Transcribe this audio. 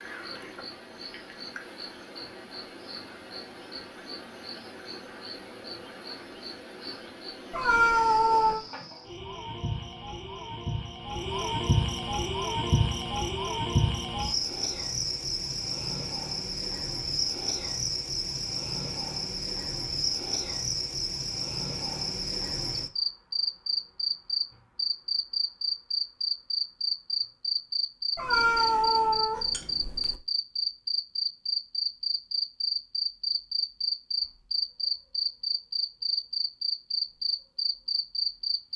(no speech)